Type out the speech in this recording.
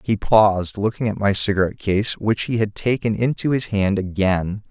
He paused, looking at my cigarette case, which he had taken into his hand again,